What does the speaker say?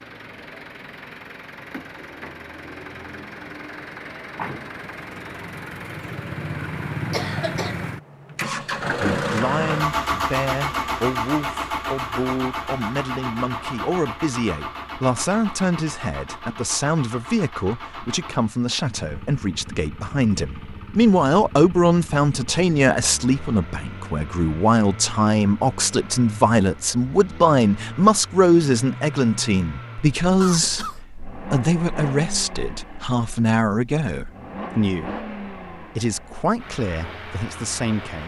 Lion, bear, or wolf, or bull, or meddling monkey, or a busy ape, Larsan turned his head at the sound of a vehicle which had come from the chateau and reached the gate behind him. Meanwhile, Oberon found Titania asleep on a bank where grew wild thyme, oxlips and violets, and woodbine, musk roses and eglantine, because they were arrested half an hour ago. New. It is quite clear that it's the same case.